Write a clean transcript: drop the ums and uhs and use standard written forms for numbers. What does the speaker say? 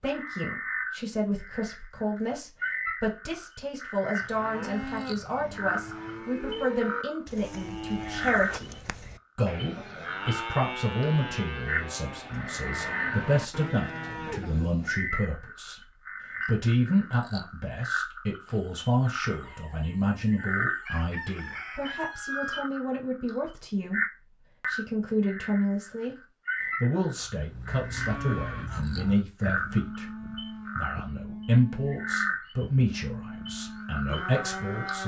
"Thank you," she said with crisp coldness, "but distasteful as darns and patches are to us, we prefer them infinitely to charity." Gold is perhaps of all material substances the best adapted to the monetary purpose, but even at that best it falls far short of an imaginable ideal. "Perhaps you will tell me what it would be worth to you," she concluded tremulously. "The World State cuts that away from beneath their feet. There are no imports but meteorites, and no exports